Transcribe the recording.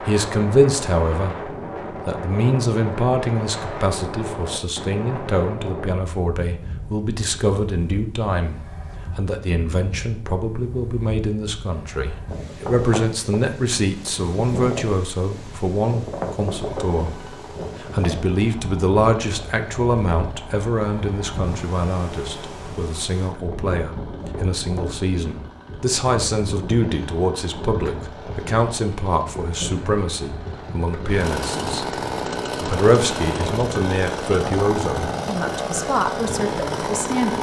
He is convinced, however, that the means of imparting this capacity for sustaining tone to the pianoforte will be discovered in due time, and that the invention probably will be made in this country. It represents the net receipts of one virtuoso for one concert tour, and is believed to be the largest actual amount ever earned in this country by an artist, whether singer or player, in a single season. This high sense of duty towards his public accounts in part for his supremacy among pianists. Paderewski is not a mere virtuoso. Much of his spot was served over the standard.